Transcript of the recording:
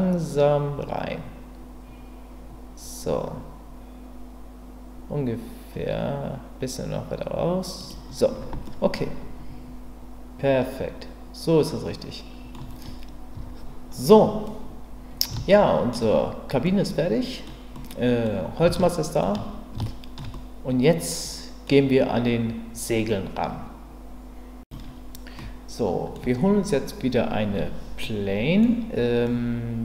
langsam rein. So. Ungefähr ein bisschen noch weiter raus. So, okay. Perfekt. So ist das richtig. So. Ja, unsere Kabine ist fertig. Holzmast ist da. Und jetzt gehen wir an den Segeln ran. So, wir holen uns jetzt wieder eine Plane.